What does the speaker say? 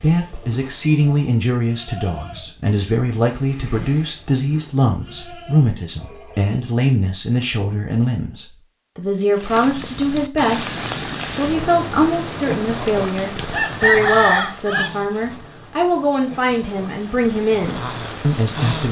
Damp is exceedingly injurious to dogs, and is very likely to produce diseased lungs, rheumatism, and lameness in the shoulder and limbs. The Vizier promised to do his best, though he felt almost certain of failure. "Very well," said the farmer. "I will go and find him and bring him in." As Captain